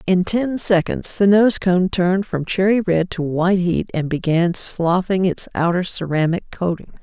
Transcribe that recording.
In 10 seconds, the nose cone turned from cherry red to white heat and began sloughing its outer ceramic coating.